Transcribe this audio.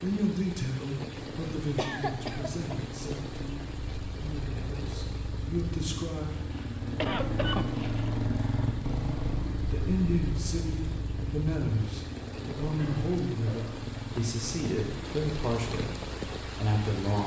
Real detail of the vision to present itself to you as you've described. The Indian city of Benares on the Holy River. He seceded very partially, and after long